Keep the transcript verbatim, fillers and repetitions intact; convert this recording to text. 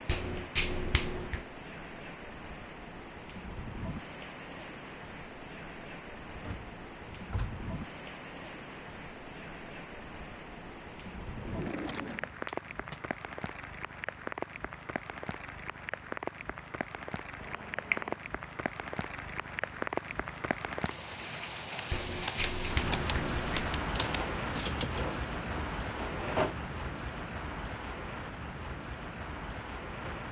(no speech)